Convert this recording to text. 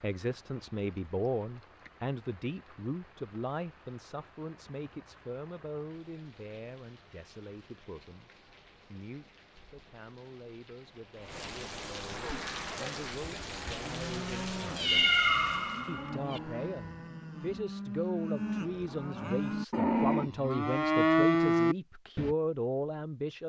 Existence may be born, and the deep root of life and sufferance make its firm abode in bare and desolated bosom. Mute the camel labours with their heaviest load, and the wolf follows in silence. Keep Tarpeia, fittest goal of treason's race, the promontory whence the traitor's leap cured all ambition.